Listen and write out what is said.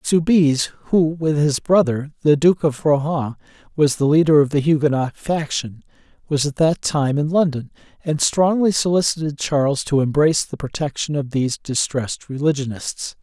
Soubise, who, with his brother, the Duke of Rohan, was the leader of the Huguenot faction, was at that time in London, and strongly solicited Charles to embrace the protection of these distressed religionists.